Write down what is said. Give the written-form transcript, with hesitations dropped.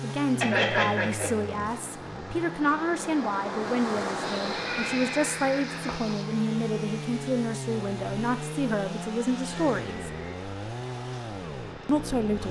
Again to reply, you silly ass. Peter could not understand why, but Wendy understood, and she was just slightly disappointed when he admitted that he came to the nursery window not to see her, but to listen to stories. Not so little.